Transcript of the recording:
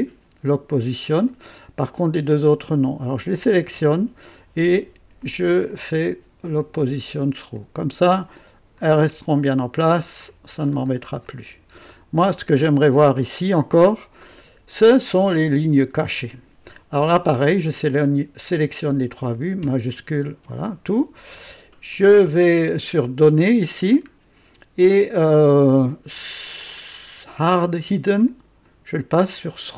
lock position. Par contre, les deux autres, non. Alors, je les sélectionne et je fais lock position through. Comme ça, elles resteront bien en place, ça ne m'embêtera plus. Moi, ce que j'aimerais voir ici encore, ce sont les lignes cachées. Alors là, pareil, je sélectionne les trois vues, majuscule, voilà, tout. Je vais sur Données ici, et Hard Hidden, je le passe sur